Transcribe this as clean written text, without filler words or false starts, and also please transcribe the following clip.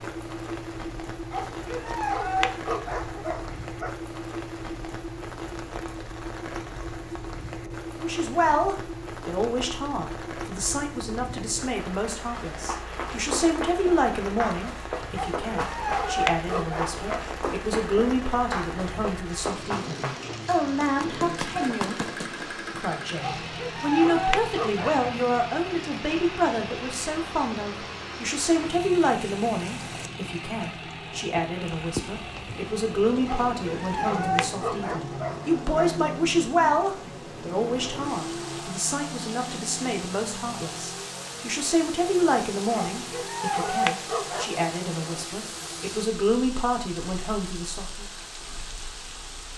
Wishes well. They all wished hard, for the sight was enough to dismay the most heartless. You shall say whatever you like in the morning, if you can, she added in a whisper. It was a gloomy party that went home through the soft evening. Oh, ma'am, how can you? Cried Jane. When you know perfectly well you're our own little baby brother that we're so fond of. You shall say whatever you like in the morning, if you can, she added in a whisper. It was a gloomy party that went home through the soft evening. You boys might wish as well. They all wished hard, and the sight was enough to dismay the most heartless. You shall say whatever you like in the morning, if you can, she added in a whisper. It was a gloomy party that went home through the soft evening.